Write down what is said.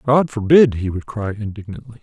"God forbid!" he would cry indignantly.